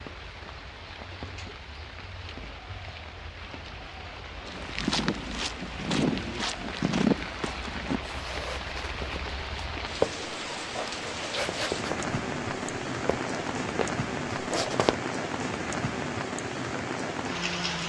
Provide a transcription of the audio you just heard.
(no speech)